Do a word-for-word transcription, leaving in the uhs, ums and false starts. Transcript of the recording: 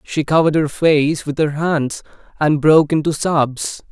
She covered her face with her hands and broke into sobs.